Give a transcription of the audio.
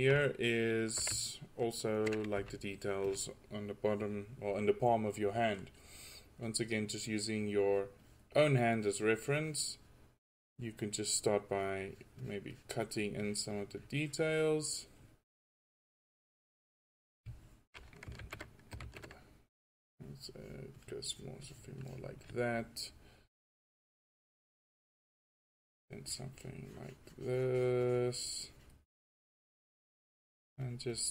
Here is also like the details on the bottom or in the palm of your hand. Once again, just using your own hand as reference, you can just start by maybe cutting in some of the details. It goes something more like that. And something like this. And just